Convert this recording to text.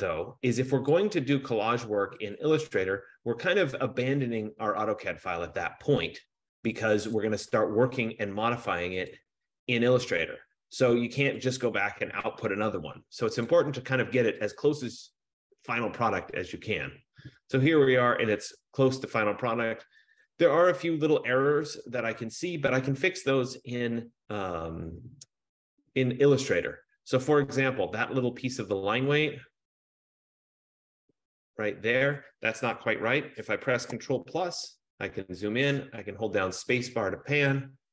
though, is if we're going to do collage work in Illustrator, we're kind of abandoning our AutoCAD file at that point, because we're going to start working and modifying it in Illustrator. So you can't just go back and output another one. So it's important to kind of get it as close as final product as you can. So here we are, and it's close to final product. There are a few little errors that I can see, but I can fix those in Illustrator. So for example, that little piece of the line weight right there, that's not quite right. If I press Control+, I can zoom in, I can hold down spacebar to pan,